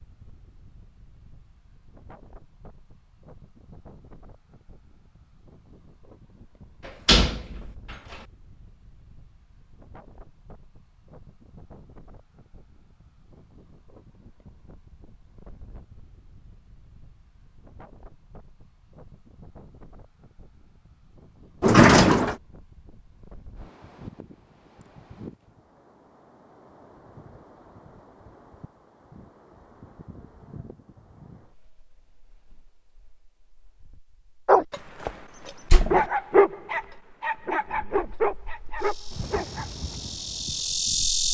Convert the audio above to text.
(no speech)